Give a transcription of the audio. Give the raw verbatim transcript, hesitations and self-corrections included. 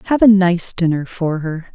Have a nice dinner for her.